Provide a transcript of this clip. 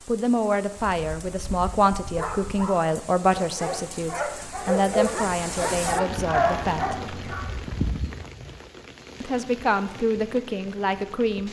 Put them over the fire with a small quantity of cooking oil or butter substitute and let them fry until they have absorbed the fat. It has become, through the cooking, like a cream,